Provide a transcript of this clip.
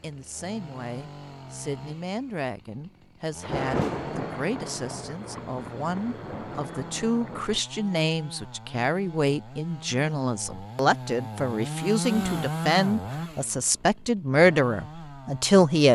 In the same way, Sydney Mandragon has had the great assistance of one of the 2 Christian names which carry weight in journalism, elected for refusing to defend a suspected murderer until he